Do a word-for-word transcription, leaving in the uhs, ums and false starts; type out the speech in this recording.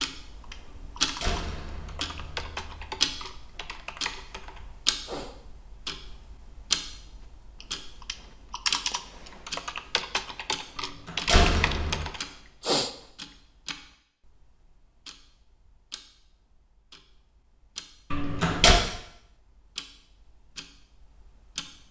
(no speech)